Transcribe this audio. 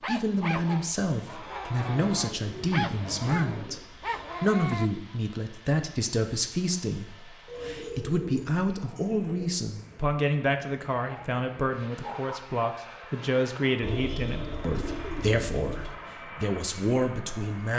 Even the man himself can have no such idea in his mind. None of you need let that disturb his feasting. It would be out of all reason." Upon getting back to the car, he found it burdened with the quartz blocks that Joe's greed had heaped in it. "Therefore, there was war between man